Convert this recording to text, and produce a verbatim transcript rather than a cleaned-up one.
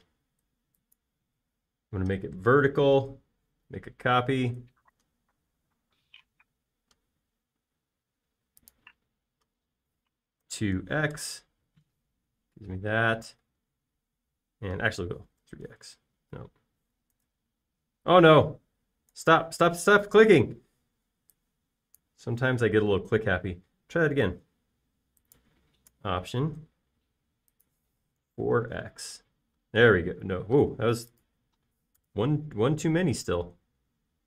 I'm going to make it vertical, make a copy. two x, gives me that. And actually go three x. No. Oh no. Stop, stop, stop clicking. Sometimes I get a little click happy. Try that again. Option four x. There we go. No, whoa, that was one one too many still.